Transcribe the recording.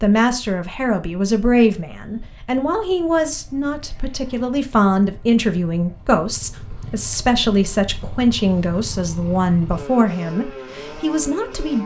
The Master of Harrowby was a brave man, and while he was not particularly fond of interviewing ghosts, especially such quenching ghosts as the one before him, he was not to be